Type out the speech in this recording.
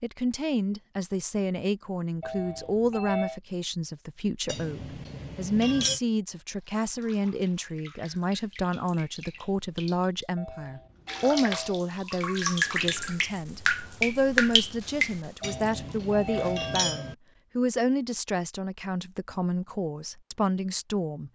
It contained, as they say an acorn includes all the ramifications of the future oak, as many seeds of tracasserie and intrigue as might have done honour to the court of a large empire. Almost all had their reasons for discontent, although the most legitimate was that of the worthy old baron, who was only distressed on account of the common cause, desponding storm,